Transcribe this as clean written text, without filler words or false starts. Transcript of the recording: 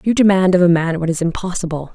You demand of a man what is impossible.